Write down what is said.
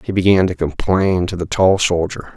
He began to complain to the tall soldier.